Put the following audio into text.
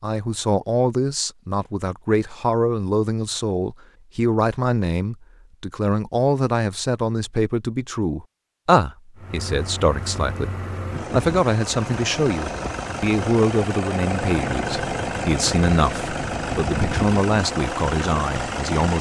I who saw all this, not without great horror and loathing of soul, here write my name, declaring all that I have said on this paper to be true." "Ah," he said, starting slightly. "I forgot I had something to show you." He whirled over the remaining pages. He had seen enough, but the picture on the last leaf caught his eye as he almost